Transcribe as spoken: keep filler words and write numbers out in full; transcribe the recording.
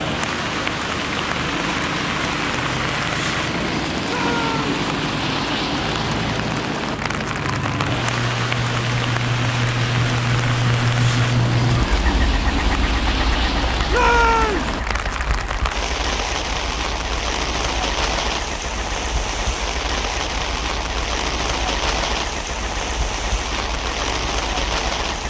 (no speech)